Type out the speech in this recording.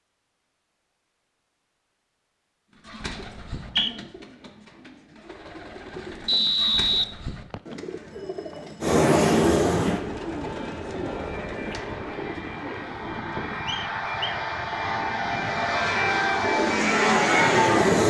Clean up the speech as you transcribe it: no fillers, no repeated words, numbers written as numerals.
(no speech)